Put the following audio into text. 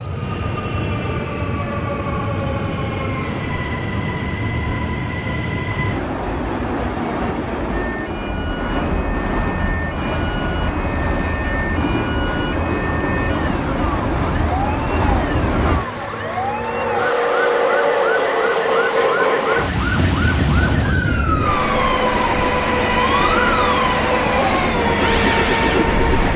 (no speech)